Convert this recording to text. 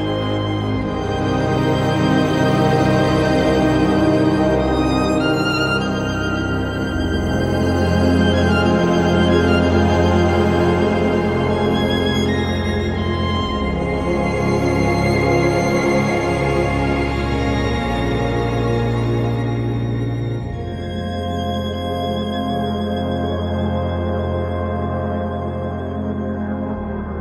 (no speech)